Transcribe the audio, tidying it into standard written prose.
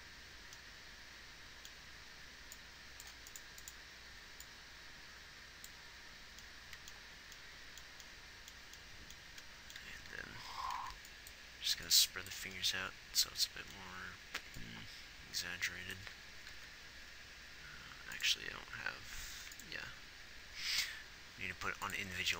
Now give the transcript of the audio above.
Just gotta spread the fingers out so it's a bit more exaggerated. Actually, I don't have, yeah. I need to put it on individual